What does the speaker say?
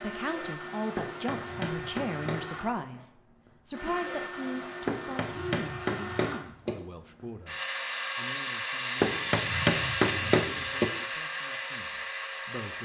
The Countess all but jumped from her chair in her surprise. Surprise that seemed too spontaneous to be found. The Welsh border. Both